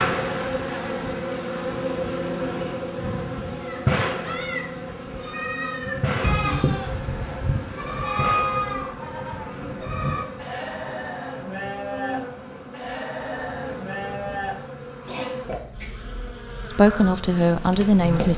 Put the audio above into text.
Spoken of to her under the name of Mrs.